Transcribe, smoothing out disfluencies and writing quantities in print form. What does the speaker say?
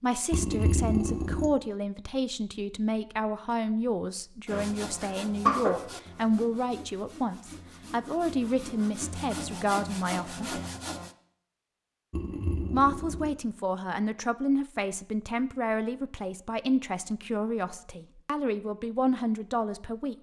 My sister extends a cordial invitation to you to make our home yours during your stay in New York, and will write you at once. I've already written Miss Tebbs regarding my offer. Martha was waiting for her, and the trouble in her face had been temporarily replaced by interest and curiosity. Salary will be $100 per week.